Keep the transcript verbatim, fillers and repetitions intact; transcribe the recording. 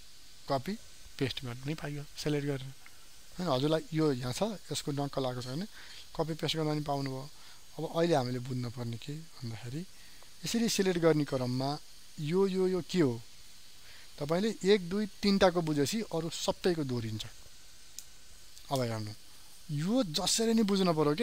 कपी पेस्ट गर्नु नै पाइयो सिलेक्ट गरेर हैन हजुरलाई यो यहाँ छ यसको डङ्क लागेको छ भने कपी पेस्ट गर्दा नि पाउनु भयो अब अहिले हामीले बुझ्नु पर्ने के भन्दाखेरि यसरी सिलेक्ट गर्ने क्रममा यो यो यो के हो तपाईले एक दुई तीन टाको बुझेसी अरु सबैको दोहोरिन्छ अब हेर्नु यो जसरी नै बुझ्नु पर्यो के